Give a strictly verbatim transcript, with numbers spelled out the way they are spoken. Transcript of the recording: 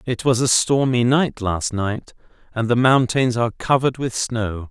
It was a stormy night last night, and the mountains are covered with snow.